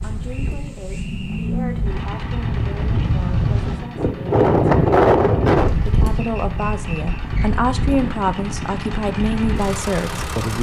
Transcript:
On June 28th, the heir to the Austrian Hungarian throne was assassinated in the capital of Bosnia, an Austrian province occupied mainly by Serbs.